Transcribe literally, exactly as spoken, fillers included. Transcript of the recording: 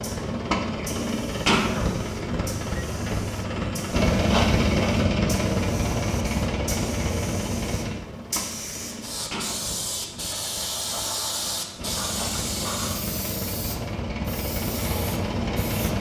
(no speech)